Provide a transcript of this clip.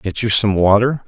Get you some water.